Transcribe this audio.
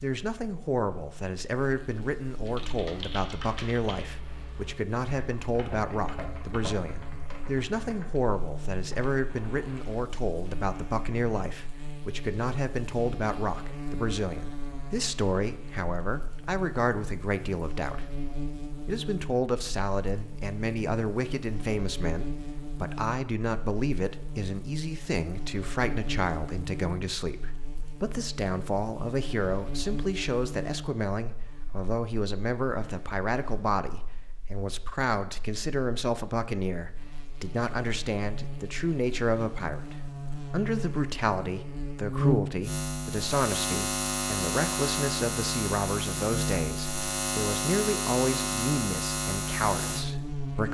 There's nothing horrible that has ever been written or told about the Buccaneer life, which could not have been told about Rock, the Brazilian. There's nothing horrible that has ever been written or told about the Buccaneer life, which could not have been told about Rock, the Brazilian. This story, however, I regard with a great deal of doubt. It has been told of Saladin and many other wicked and famous men, but I do not believe it is an easy thing to frighten a child into going to sleep. But this downfall of a hero simply shows that Esquemeling, although he was a member of the piratical body and was proud to consider himself a buccaneer, did not understand the true nature of a pirate. Under the brutality, the cruelty, the dishonesty, and the recklessness of the sea robbers of those days, there was nearly always meanness and cowardice.